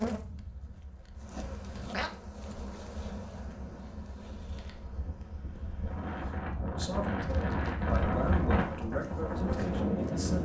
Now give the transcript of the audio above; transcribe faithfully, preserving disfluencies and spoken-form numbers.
Sovereignty by allowing them direct representation in the Senate.